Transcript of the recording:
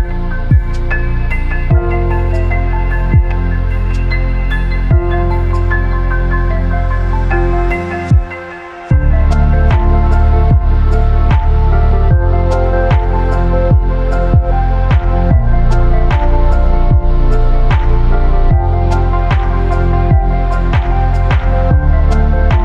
(no speech)